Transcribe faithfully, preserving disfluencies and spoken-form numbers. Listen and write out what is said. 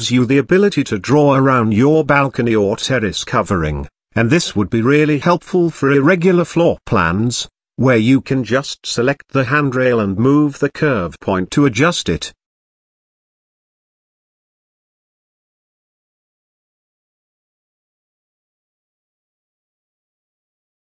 you the ability to draw around your balcony or terrace covering, and this would be really helpful for irregular floor plans, where you can just select the handrail and move the curve point to adjust it.